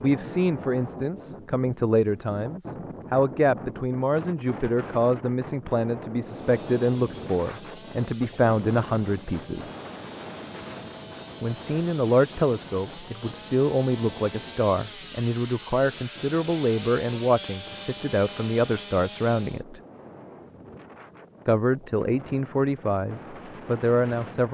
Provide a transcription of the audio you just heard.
We've seen, for instance, coming to later times, how a gap between Mars and Jupiter caused a missing planet to be suspected and looked for, and to be found in 100 pieces. When seen in a large telescope, it would still only look like a star, and it would require considerable labor and watching to sift it out from the other stars surrounding it. Discovered till 1845, but there are now several